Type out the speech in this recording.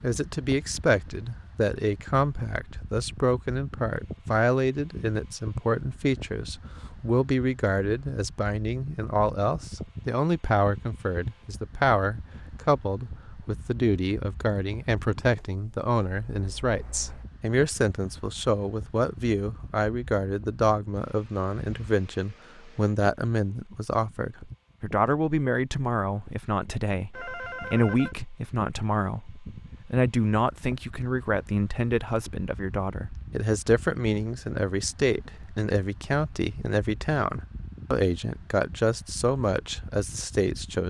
Is it to be expected that a compact thus broken in part, violated in its important features, will be regarded as binding in all else? The only power conferred is the power coupled with the duty of guarding and protecting the owner in his rights. A mere sentence will show with what view I regarded the dogma of non-intervention when that amendment was offered. Your daughter will be married tomorrow, if not today. In a week, if not tomorrow. And I do not think you can regret the intended husband of your daughter. It has different meanings in every state, in every county, in every town. The agent got just so much as the states chose